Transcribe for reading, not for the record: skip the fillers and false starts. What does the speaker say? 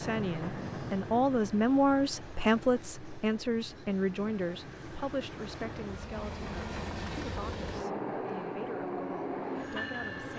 Sanian, and all those memoirs, pamphlets, answers, and rejoinders published respecting the skeleton of Tutankhamus, the invader of the world, dug out of the